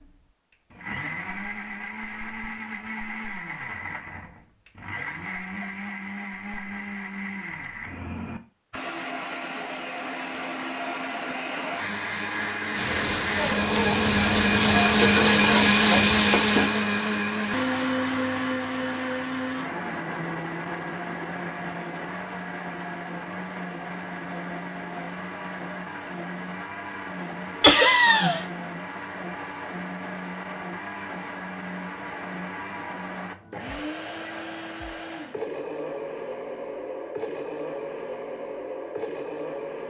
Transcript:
(no speech)